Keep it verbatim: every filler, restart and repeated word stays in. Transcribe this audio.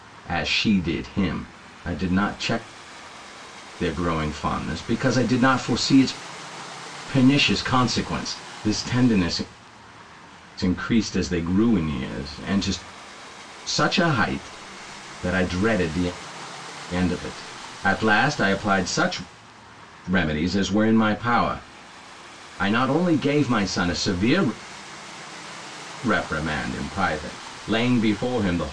as she did him. I did not check their growing fondness, because I did not foresee its pernicious consequence. This tenderness increased as they grew in years, and to such a height that I dreaded the end of it. At last I applied such remedies as were in my power. I not only gave my son a severe reprimand in private, laying before him the